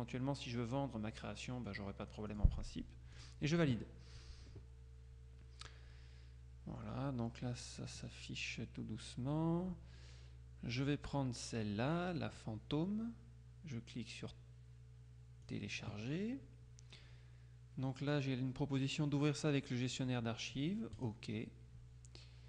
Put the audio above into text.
Éventuellement, si je veux vendre ma création, j'aurai pas de problème en principe. Et je valide. Voilà, donc là, ça s'affiche tout doucement. Je vais prendre celle-là, la fantôme. Je clique sur télécharger. Donc là, j'ai une proposition d'ouvrir ça avec le gestionnaire d'archives. OK.